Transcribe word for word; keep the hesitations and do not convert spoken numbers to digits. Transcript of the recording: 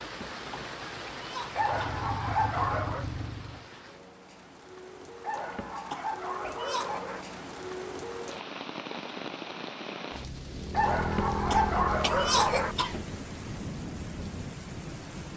(no speech)